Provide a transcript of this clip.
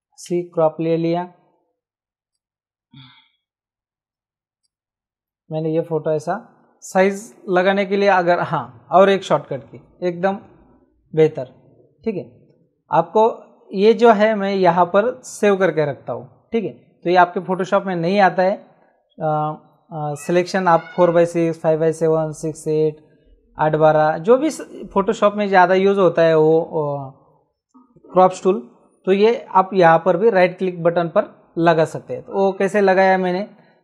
सी crop ले लिया, मैंने ये फोटो ऐसा साइज लगाने के लिए, अगर हाँ और एक शॉर्टकट की एकदम बेहतर, ठीक है, आपको ये जो है मैं यहाँ पर सेव करके रखता हूँ, ठीक है। तो ये आपके फोटोशॉप में नहीं आता है, सिलेक्शन आप 4/6, 5/7, 6/8, 8/12 जो भी फोटोशॉप में ज़्यादा यूज़ होता है वो क्रॉप्स टूल, तो ये आप यहाँ पर भी राइट क्लिक बटन पर लगा सकते हैं। तो वो कैसे लगाया मैंने,